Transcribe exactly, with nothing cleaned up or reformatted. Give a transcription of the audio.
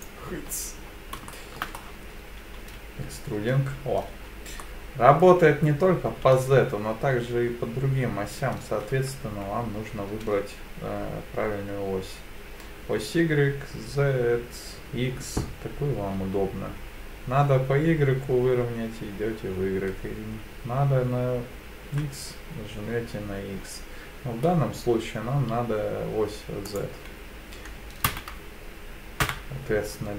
Экструдинг. О. Работает не только по Z, но также и по другим осям. Соответственно, вам нужно выбрать э, правильную ось. Ось Y, Z, X. Какую вам удобно. Надо по Y выровнять, идете в Y. Надо на X, жмете на X. Но в данном случае нам надо ось Z. Соответственно,